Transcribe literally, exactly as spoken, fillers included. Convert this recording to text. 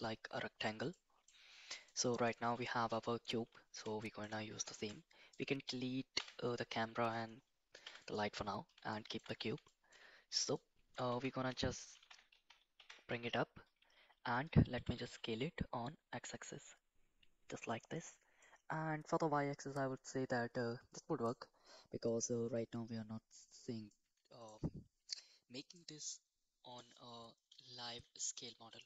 like a rectangle. So right now we have our cube, so we're gonna use the same. We can delete uh, the camera and the light for now and keep the cube. So uh, we're gonna just bring it up, and let me just scale it on x-axis just like this. And for the y-axis I would say that uh, this would work, because uh, right now we are not seeing uh, making this on a live scale model.